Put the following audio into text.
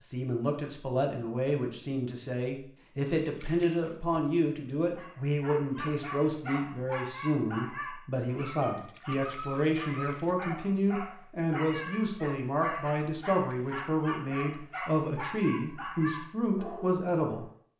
Stephen looked at Spilett in a way which seemed to say, "If it depended upon you to do it, we wouldn't taste roast meat very soon." But he was silent. The exploration therefore continued, and was usefully marked by a discovery which Herbert made of a tree whose fruit was edible.